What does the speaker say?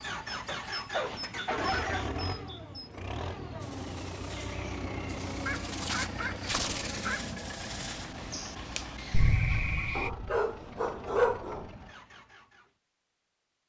(no speech)